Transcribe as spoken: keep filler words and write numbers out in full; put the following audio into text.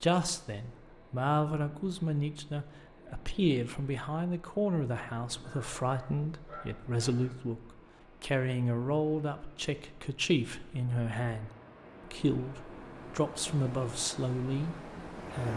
Just then Mavra Kuzmanichna appeared from behind the corner of the house with a frightened yet resolute look, carrying a rolled-up check kerchief in her hand. Killed, drops from above slowly,